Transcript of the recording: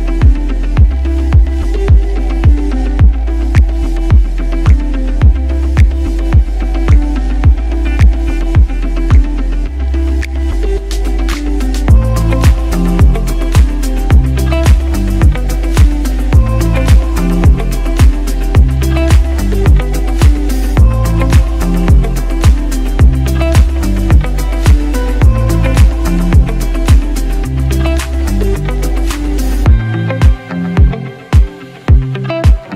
(no speech)